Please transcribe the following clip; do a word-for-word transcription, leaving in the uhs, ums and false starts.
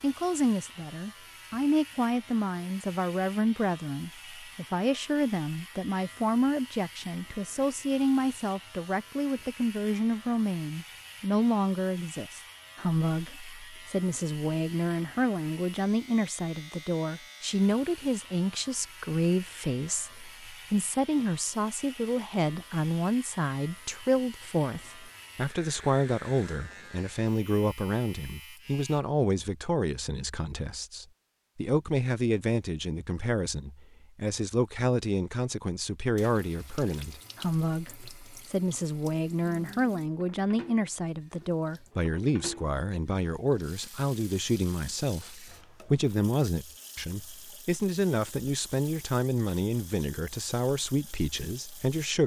In closing this letter, I may quiet the minds of our reverend brethren if I assure them that my former objection to associating myself directly with the conversion of Romaine no longer exists. "Humbug," said Missus Wagner in her language on the inner side of the door. She noted his anxious, grave face, and setting her saucy little head on one side, trilled forth. After the squire got older, and a family grew up around him, he was not always victorious in his contests. The oak may have the advantage in the comparison, as his locality and consequent superiority are permanent. "Humbug," said Missus Wagner in her language on the inner side of the door. "By your leave, squire, and by your orders, I'll do the shooting myself. Which of them was it? Isn't it enough that you spend your time and money in vinegar to sour sweet peaches, and your sugar